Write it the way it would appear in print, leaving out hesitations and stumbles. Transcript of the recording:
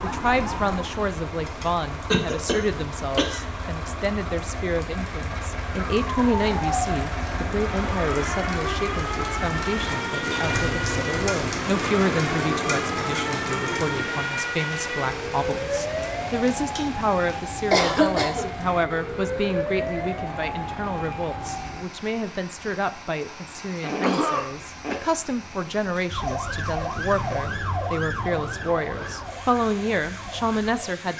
The tribes around the shores of Lake Van had asserted themselves and extended their sphere of influence. In 829 BC, the great empire was suddenly shaken to its foundations by the outbreak of civil war. No fewer than 32 expeditions were reported upon his famous Black Obelisk. The resisting power of the Syrian allies, however, was being greatly weakened by internal revolts, which may have been stirred up by Assyrian emissaries. Accustomed for generations to deadly warfare, they were fearless warriors. The following year, Shalmaneser had